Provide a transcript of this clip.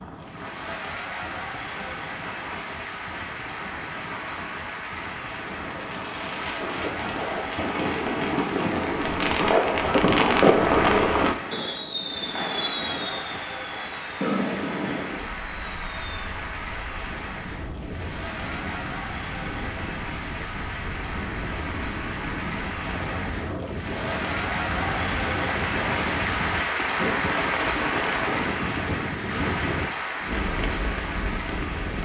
(no speech)